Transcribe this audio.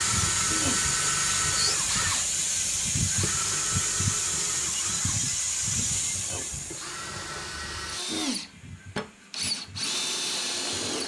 (no speech)